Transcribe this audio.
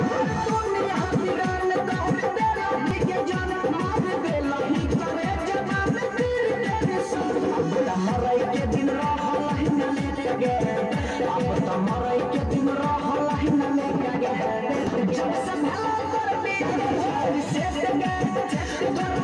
(no speech)